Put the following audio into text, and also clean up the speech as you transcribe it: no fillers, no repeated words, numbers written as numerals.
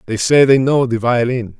They say they know the violin.